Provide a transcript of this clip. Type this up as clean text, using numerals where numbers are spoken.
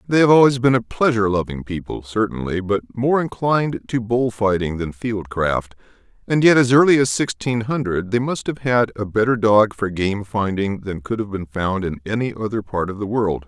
They have always been a pleasure-loving people, certainly, but more inclined to bullfighting than fieldcraft, and yet as early as 1600 they must have had a better dog for game-finding than could have been found in any other part of the world.